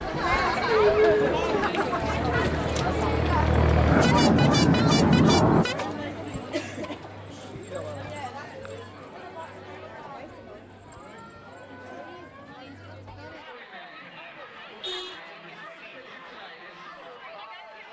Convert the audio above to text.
(no speech)